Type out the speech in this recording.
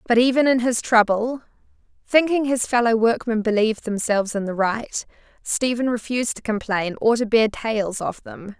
But even in his trouble, thinking his fellow workmen believed themselves in the right, Stephen refused to complain or to bear tales of them.